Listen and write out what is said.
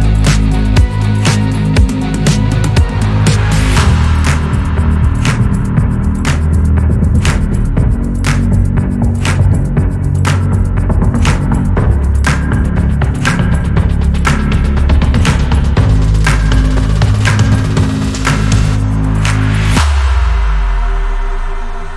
(no speech)